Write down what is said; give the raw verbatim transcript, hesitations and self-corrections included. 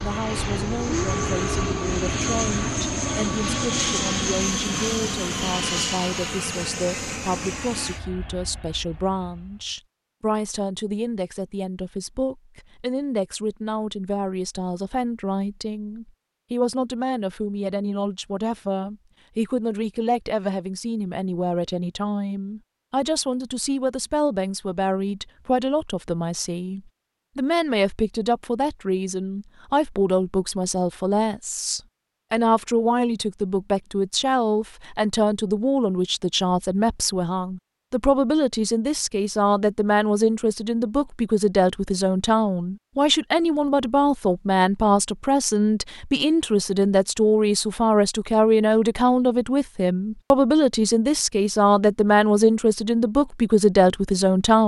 The house was an old one facing the Wall of Troy, and the inscription on the ancient wall told passers-by that this was the public prosecutor's special branch. Bryce turned to the index at the end of his book, an index written out in various styles of handwriting. He was not a man of whom he had any knowledge whatever. He could not recollect ever having seen him anywhere at any time. I just wanted to see where the Spellbanks were buried, quite a lot of them, I see. The man may have picked it up for that reason. I've bought old books myself for less. And after a while he took the book back to its shelf and turned to the wall on which the charts and maps were hung. The probabilities in this case are that the man was interested in the book because it dealt with his own town. Why should anyone but a Barthorpe man, past or present, be interested in that story so far as to carry an old account of it with him? Probabilities in this case are that the man was interested in the book because it dealt with his own town.